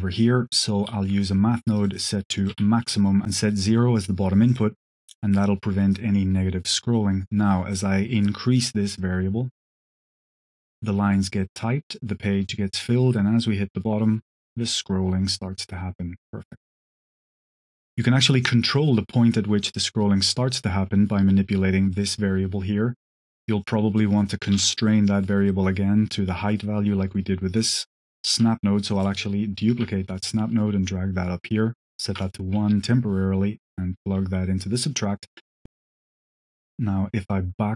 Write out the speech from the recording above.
over here. So I'll use a math node set to maximum and set 0 as the bottom input, and that'll prevent any negative scrolling. Now, as I increase this variable, the lines get typed, the page gets filled, and as we hit the bottom, the scrolling starts to happen. Perfect. You can actually control the point at which the scrolling starts to happen by manipulating this variable here. You'll probably want to constrain that variable again to the height value like we did with this snap node. So I'll actually duplicate that snap node and drag that up here, set that to 1 temporarily, and plug that into the subtract. Now, if I back